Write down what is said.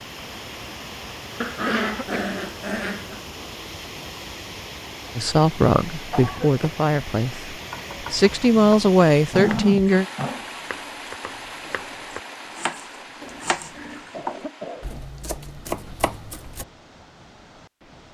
The soft rug before the fireplace. 60 miles away, 13 years.